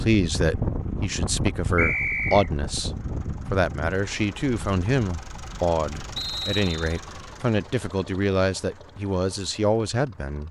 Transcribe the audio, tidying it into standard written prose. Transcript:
pleased that he should speak of her oddness. For that matter, she too found him odd. At any rate, found it difficult to realize that he was as he always had been.